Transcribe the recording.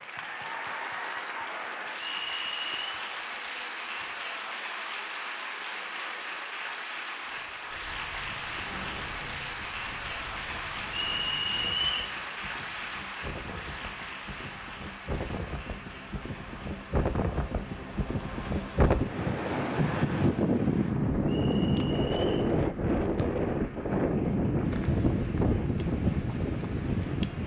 (no speech)